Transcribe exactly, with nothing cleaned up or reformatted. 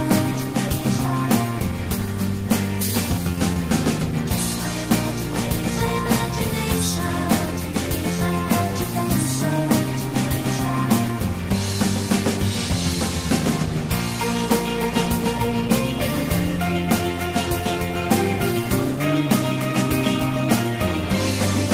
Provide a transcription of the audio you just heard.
(no speech)